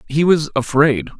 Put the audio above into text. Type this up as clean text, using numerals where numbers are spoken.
He was afraid.